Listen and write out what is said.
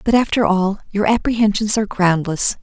But after all, your apprehensions are groundless.